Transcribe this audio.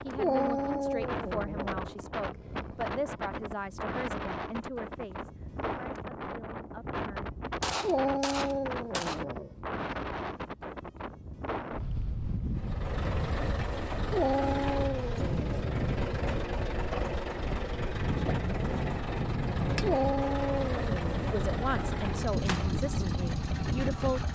He had been looking straight before him while she spoke, but this brought his eyes to hers again, and to her face, hard of feeling, upturned. It was at once, and so inconsistently, beautiful,